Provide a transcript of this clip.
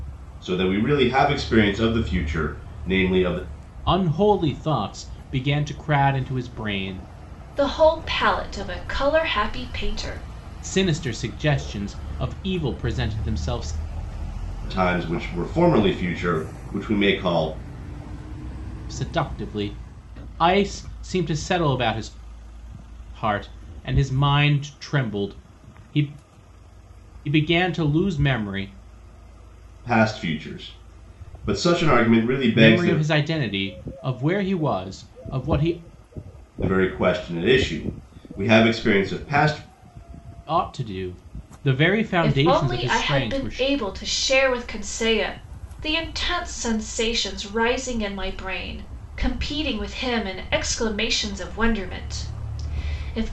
so that we really have experience of the future, namely of the... Unholy thoughts began to crowd into his brain. The whole palette of a color-happy painter. Sinister suggestions of evil presented themselves. Times which were formerly future, which we may call... seductively. Ice seemed to settle about his heart, and his mind trembled. He began to lose memory. Past futures. But such an argument really begs memory of his identity, of where he was, of what he... The very question at issue. We have experience of past... ought to do. The very foundations of his strength were... If only I had been able to share with Conseil the intense sensations rising in my brain, competing with him in exclamations of wonderment.